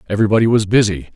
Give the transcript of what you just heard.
Everybody was busy.